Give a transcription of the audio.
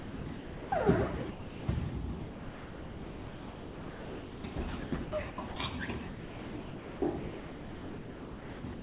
(no speech)